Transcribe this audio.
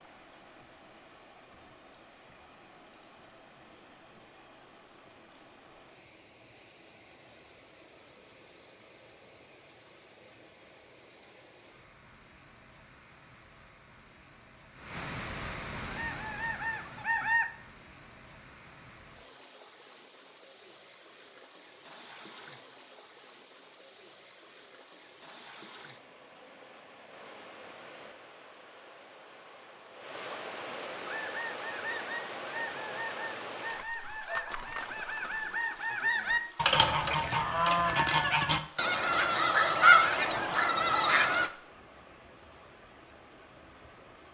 (no speech)